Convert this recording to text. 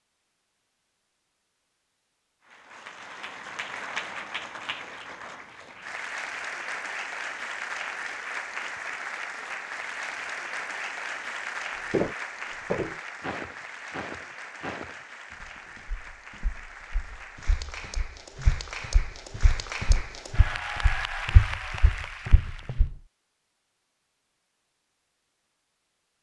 (no speech)